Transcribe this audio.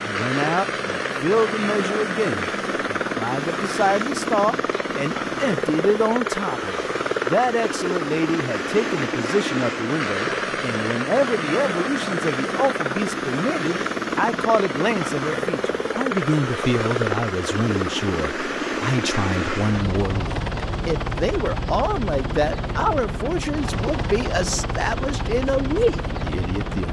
went out and filled the measure again, and climbed up the side of the stall and emptied it on top of it. That excellent lady had taken a position at the window, and whenever the evolutions of the awful beast permitted, I caught a glance of her features. I began to feel that I was running sure. I tried one more look. If they were all like that, our fortunes would be established in a week. Idiot.